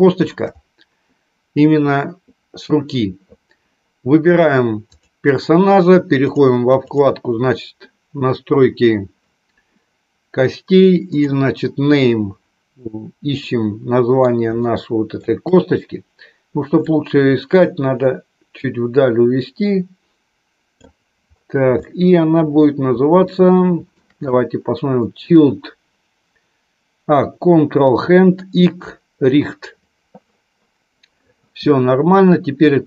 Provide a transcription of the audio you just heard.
косточка именно с руки. Выбираем персонажа, переходим во вкладку, значит, настройки костей и, значит, name. Ищем название нашей вот этой косточки. Ну, чтобы лучше искать, надо чуть вдаль увести. Так, и она будет называться, давайте посмотрим, Tilt. Ctrl Hand X Richt. Все нормально. Теперь